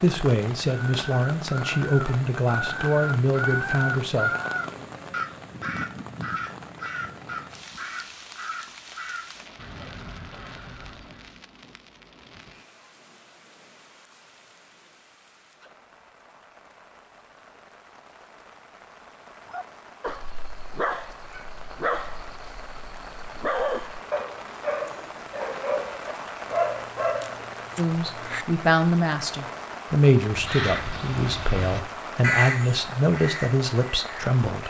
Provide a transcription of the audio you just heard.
"This way," said Miss Lawrence, and she opened a glass door, and Mildred found herself. We found the master." The Major stood up. He was pale, and Agnes noticed that his lips trembled.